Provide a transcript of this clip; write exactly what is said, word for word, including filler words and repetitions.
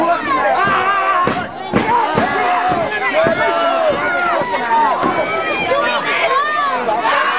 (no speech)